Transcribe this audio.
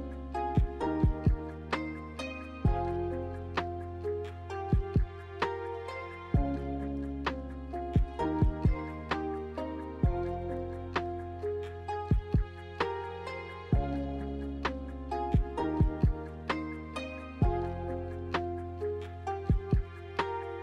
(no speech)